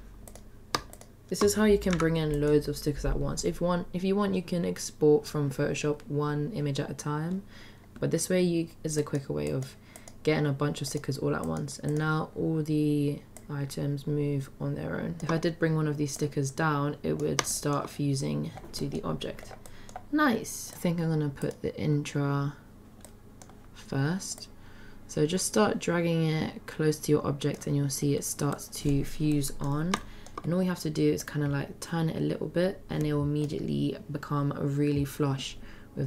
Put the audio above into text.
This is how you can bring in loads of stickers at once. If you want, you can export from Photoshop one image at a time, but this way is a quicker way of getting a bunch of stickers all at once. And now all the items move on their own. If I did bring one of these stickers down, it would start fusing to the object. Nice. I think I'm gonna put the intra first. So just start dragging it close to your object and you'll see it starts to fuse on. And all you have to do is kind of like turn it a little bit and it will immediately become really flush